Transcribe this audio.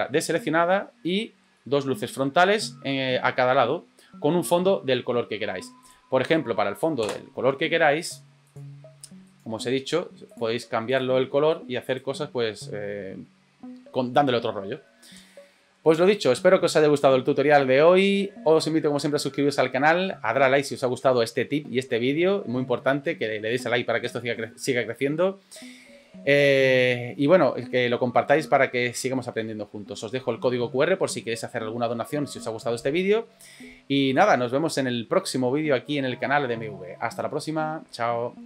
deseleccionada y 2 luces frontales a cada lado con un fondo del color que queráis. Por ejemplo, para el fondo del color que queráis, como os he dicho, podéis cambiarlo el color y hacer cosas pues dándole otro rollo. Pues lo dicho, espero que os haya gustado el tutorial de hoy. Os invito como siempre a suscribiros al canal, a dar a like si os ha gustado este tip y este vídeo. Muy importante que le deis a like para que esto siga creciendo. Y bueno, que lo compartáis para que sigamos aprendiendo juntos. Os dejo el código QR por si queréis hacer alguna donación si os ha gustado este vídeo. Y nada, nos vemos en el próximo vídeo aquí en el canal de MV. Hasta la próxima, chao.